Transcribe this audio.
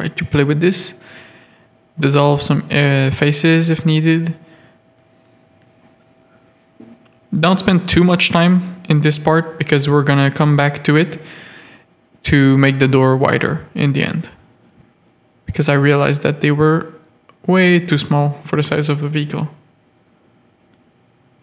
right, to play with this. Dissolve some faces if needed. Don't spend too much time in this part because we're gonna come back to it to make the door wider in the end. Because I realized that they were way too small for the size of the vehicle.